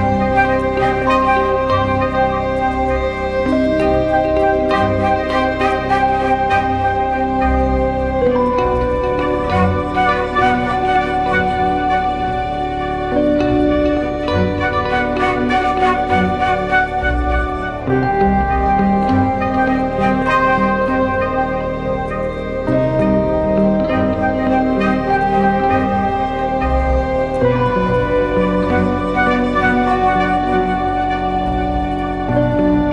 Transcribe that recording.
(no speech)